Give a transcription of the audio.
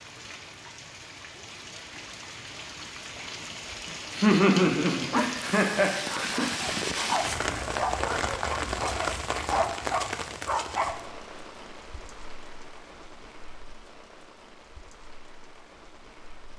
(no speech)